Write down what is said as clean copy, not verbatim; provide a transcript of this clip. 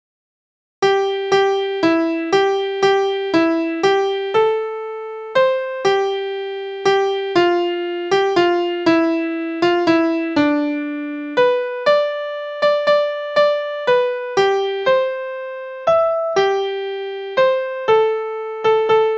(no speech)